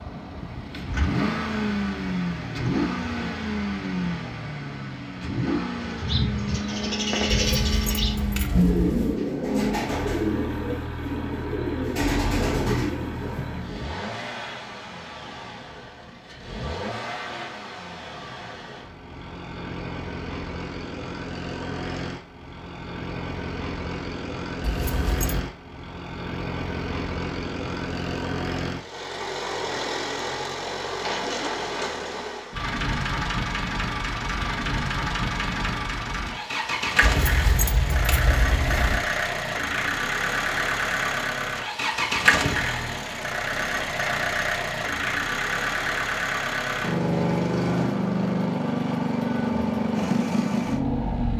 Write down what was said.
(no speech)